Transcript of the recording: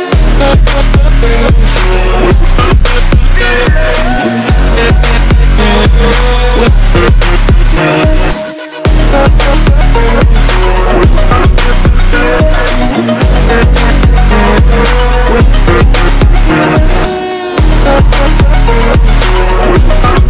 (no speech)